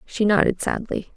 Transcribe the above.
She nodded sadly.